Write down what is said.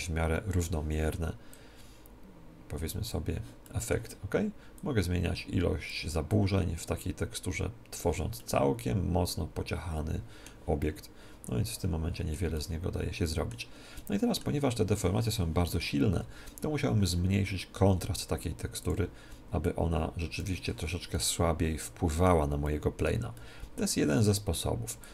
w miarę równomierne, powiedzmy sobie, efekty. OK? Mogę zmieniać ilość zaburzeń w takiej teksturze, tworząc całkiem mocno pociachany obiekt. No więc w tym momencie niewiele z niego daje się zrobić. No i teraz, ponieważ te deformacje są bardzo silne, to musiałbym zmniejszyć kontrast takiej tekstury, aby ona rzeczywiście troszeczkę słabiej wpływała na mojego plane'a. To jest jeden ze sposobów.